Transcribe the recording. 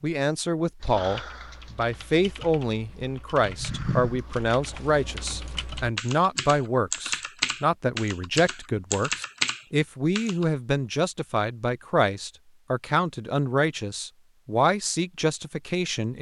We answer with Paul, "By faith only in Christ are we pronounced righteous, and not by works, not that we reject good works. If we who have been justified by Christ are counted unrighteous, why seek justification